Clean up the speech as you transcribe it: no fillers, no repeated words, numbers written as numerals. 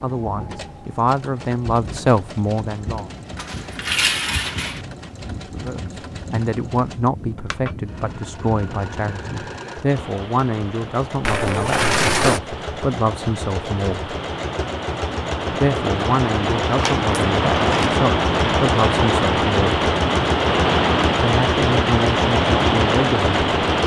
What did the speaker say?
otherwise if either of them loved self more than God, and that it will not be perfected but destroyed by charity. Therefore one angel does not love another as himself, but loves himself more. Therefore one angel does not love another as himself, but loves himself more. They have the inclination to be irregular,